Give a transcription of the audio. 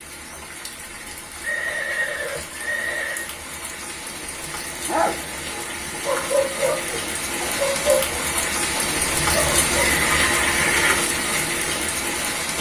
(no speech)